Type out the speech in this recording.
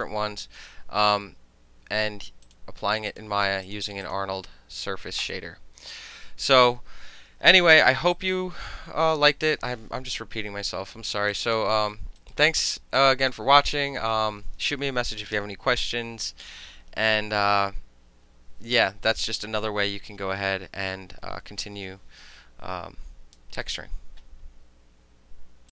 ones, and applying it in Maya using an Arnold surface shader. So anyway, I hope you liked it. I'm just repeating myself, I'm sorry. So thanks again for watching. Shoot me a message if you have any questions, and yeah, that's just another way you can go ahead and continue texturing.